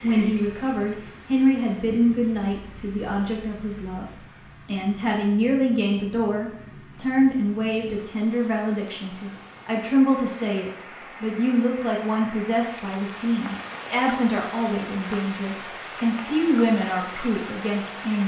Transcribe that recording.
When he recovered, Henry had bidden good night to the object of his love, and, having nearly gained the door, turned and waved a tender valediction to her. I tremble to say it, but you look like one possessed by the fiend. Absent are always in danger, and few women are proof against anger.